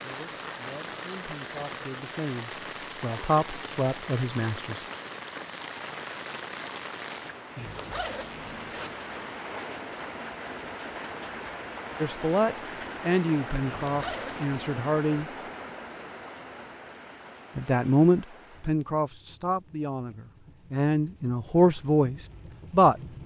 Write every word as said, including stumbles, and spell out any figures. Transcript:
Let himself did the same, while Top slept at his master's. "For Spilett and you, Pencroft," answered Harding. At that moment Pencroft stopped the onager, and in a hoarse voice, but